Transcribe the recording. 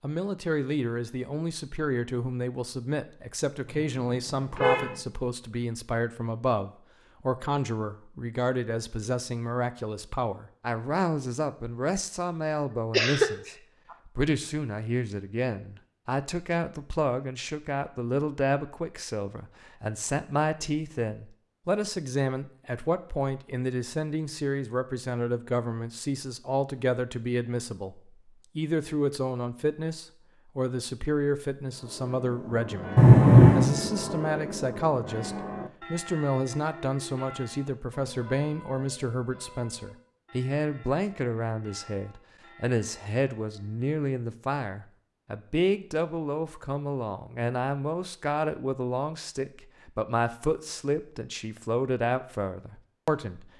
A military leader is the only superior to whom they will submit, except occasionally some prophet supposed to be inspired from above, or conjurer regarded as possessing miraculous power. I rouses up and rests on my elbow and listens. Pretty soon I hears it again. I took out the plug and shook out the little dab of quicksilver and set my teeth in. Let us examine at what point in the descending series representative government ceases altogether to be admissible, either through its own unfitness or the superior fitness of some other regimen. As a systematic psychologist, Mr. Mill has not done so much as either Professor Bain or Mr. Herbert Spencer. He had a blanket around his head, and his head was nearly in the fire. A big double loaf come along, and I most got it with a long stick, but my foot slipped and she floated out further. Important.